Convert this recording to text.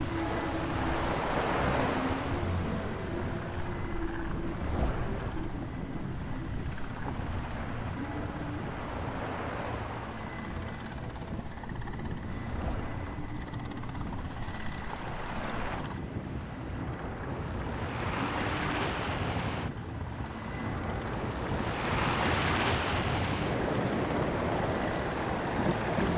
(no speech)